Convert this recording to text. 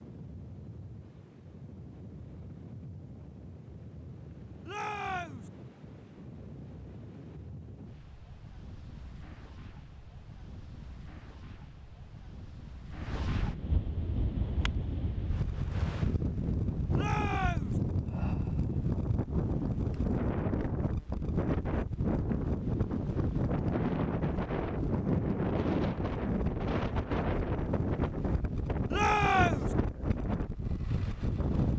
Loose!